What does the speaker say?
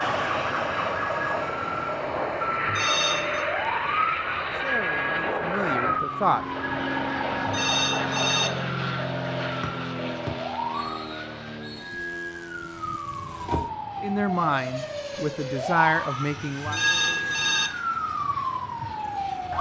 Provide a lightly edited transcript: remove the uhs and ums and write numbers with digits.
So unfamiliar the thought. In their mind, with the desire of making life